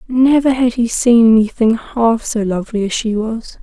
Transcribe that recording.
Never had he seen anything half so lovely as she was.